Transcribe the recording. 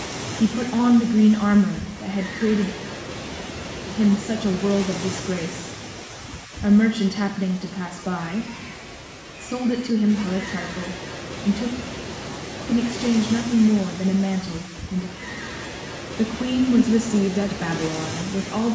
He put on the green armor that had created him such a world of disgrace. A merchant happening to pass by sold it to him for a trifle, and took in exchange nothing more than a mantle. And the queen was received at Babylon with all